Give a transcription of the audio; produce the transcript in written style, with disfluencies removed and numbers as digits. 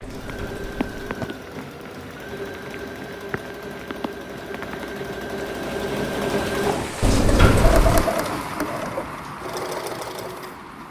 (no speech)